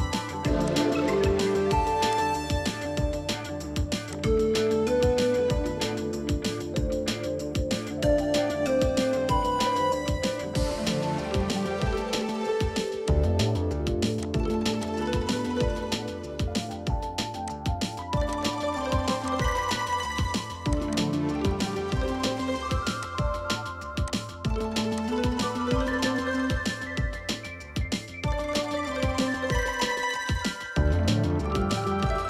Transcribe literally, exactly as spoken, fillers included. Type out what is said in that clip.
(no speech)